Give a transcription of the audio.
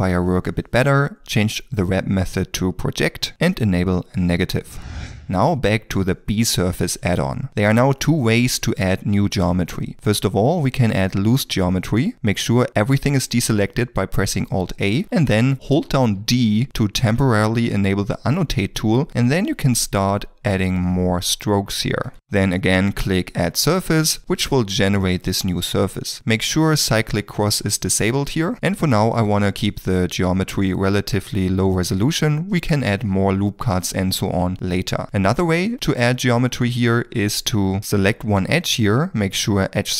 firework a bit better, change the wrap method to project and enable negative. Now back to the B-Surface add-on. There are now two ways to add new geometry. First of all, we can add loose geometry. Make sure everything is deselected by pressing Alt-A and then hold down D to temporarily enable the Annotate tool, and then you can start adding more strokes here. Then again click Add Surface, which will generate this new surface. Make sure Cyclic Cross is disabled here, and for now I want to keep the geometry relatively low resolution. We can add more loop cuts and so on later. Another way to add geometry here is to select one edge here, make sure Edge